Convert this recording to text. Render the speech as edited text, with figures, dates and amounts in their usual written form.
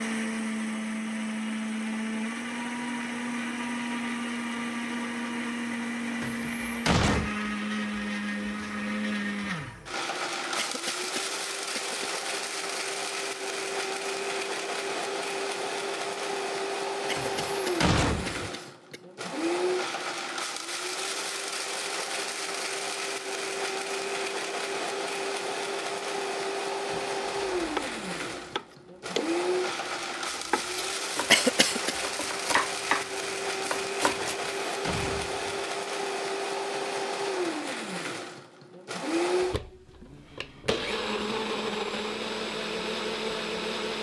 (no speech)